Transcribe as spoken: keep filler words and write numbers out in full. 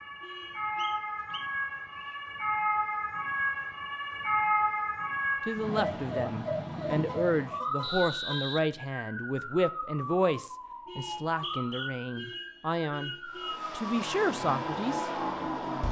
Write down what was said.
to the left of them, and urged the horse on the right hand with whip and voice, and slackened the rein. Ion: To be sure, Socrates.